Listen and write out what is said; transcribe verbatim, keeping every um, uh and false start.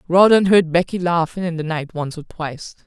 Rawdon heard Becky laughing in the night once or twice.